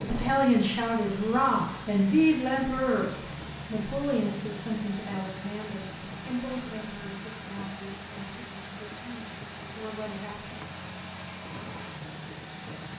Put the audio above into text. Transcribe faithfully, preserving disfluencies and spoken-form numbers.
Italians shouted hurrah and vive l'empereur. Napoleon said something to Alexander, and both emperors dismounted and took off their shoes. Now what happened?